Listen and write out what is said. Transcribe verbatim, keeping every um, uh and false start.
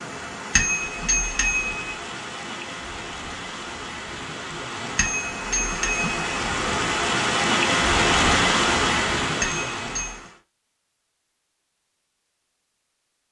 (no speech)